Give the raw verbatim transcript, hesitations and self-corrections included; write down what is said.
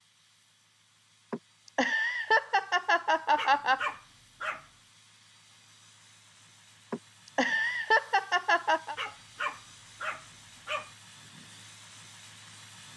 (no speech)